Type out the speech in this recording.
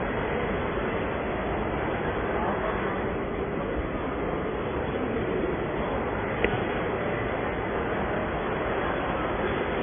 (no speech)